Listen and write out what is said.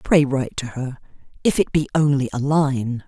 Pray write to her, if it be only a line.